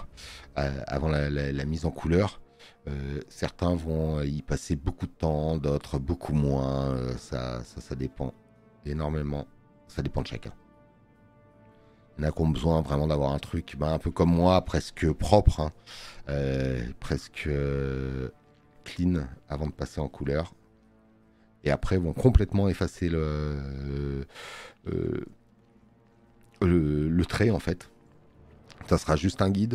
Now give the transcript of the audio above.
avant la mise en couleur. Certains vont y passer beaucoup de temps, d'autres beaucoup moins. Ça dépend énormément. Ça dépend de chacun. Il y en a qui ont besoin vraiment d'avoir un truc un peu comme moi, presque propre, hein, presque clean avant de passer en couleur. Et après vont complètement effacer le trait en fait. Ça sera juste un guide